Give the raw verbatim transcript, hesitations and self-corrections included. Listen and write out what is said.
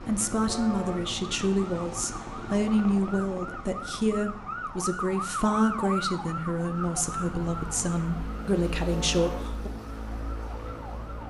And Spartan mother as she truly was, I only knew well that here was a grief far greater than her own loss of her beloved son. Really cutting short